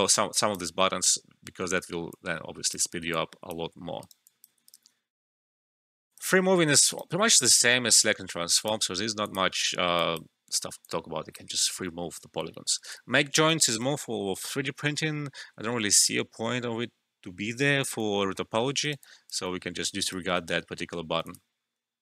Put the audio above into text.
some of these buttons, because that will then obviously speed you up a lot more. Free moving is pretty much the same as select and transform, so there's not much stuff to talk about. You can just free move the polygons. Make joints is more for 3D printing. I don't really see a point of it to be there for topology, so we can just disregard that particular button.